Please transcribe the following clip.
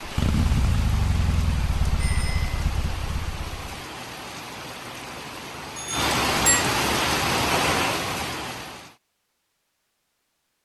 (no speech)